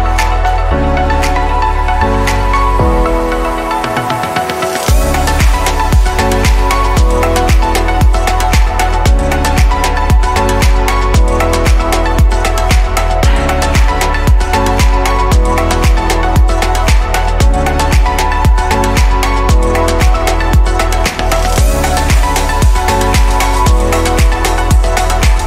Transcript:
(no speech)